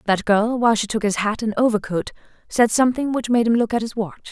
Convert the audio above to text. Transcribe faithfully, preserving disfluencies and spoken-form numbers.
That girl, while she took his hat and overcoat, said something which made him look at his watch.